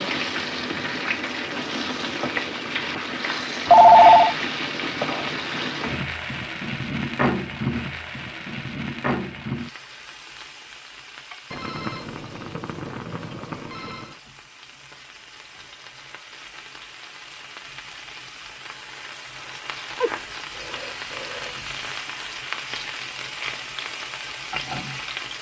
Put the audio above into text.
(no speech)